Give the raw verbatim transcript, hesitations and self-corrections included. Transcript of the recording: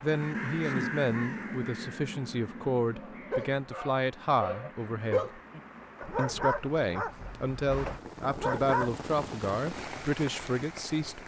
Then he and his men, with a sufficiency of cord, began to fly it high overhead, and swept away, until, after the Battle of Trafalgar, British frigates ceased